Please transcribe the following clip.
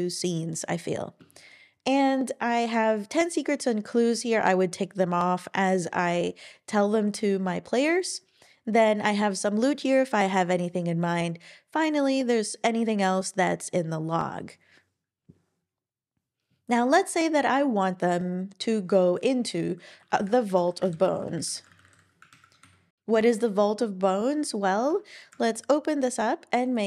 scenes, I feel. And I have 10 secrets and clues here. I would tick them off as I tell them to my players. Then I have some loot here if I have anything in mind. Finally, there's anything else that's in the log. Now, let's say that I want them to go into the Vault of Bones. What is the Vault of Bones? Well, let's open this up and make